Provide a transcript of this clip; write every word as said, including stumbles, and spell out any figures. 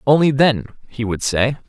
Only then, he would say,